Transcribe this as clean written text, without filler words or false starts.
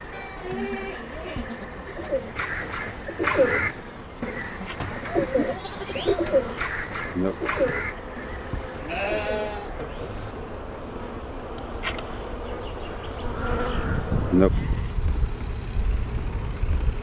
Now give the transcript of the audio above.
Yep. Yep.